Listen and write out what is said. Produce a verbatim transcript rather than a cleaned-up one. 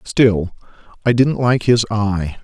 Still, I didn't like his eye.